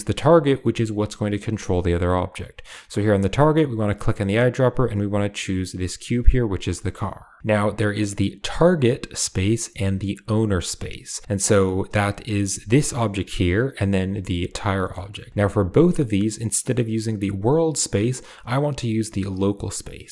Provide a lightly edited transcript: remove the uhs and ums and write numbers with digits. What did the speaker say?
the target, which is what's going to control the other object. So here on the target, we want to click on the eyedropper and we want to choose this cube here, which is the car. Now there is the target space and the owner space. And so that is this object here and then the tire object. Now for both of these, instead of using the world space, I want to use the local space.